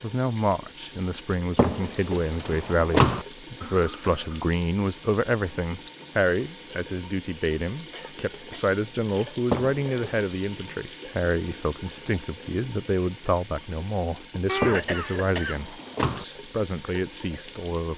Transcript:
It was now March, and the spring was making headway in the great valley. The first flush of green was over everything. Harry, as his duty bade him, kept beside his general, who was riding near the head of the infantry. Harry felt instinctively that they would fall back no more, and his spirit began to rise again. Presently it ceased, although the